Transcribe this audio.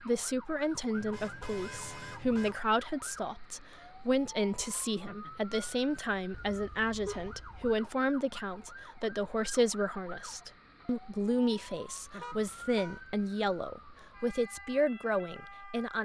The superintendent of police, whom the crowd had stopped, went in to see him at the same time as an adjutant who informed the count that the horses were harnessed. Gloomy face was thin and yellow, with its beard growing in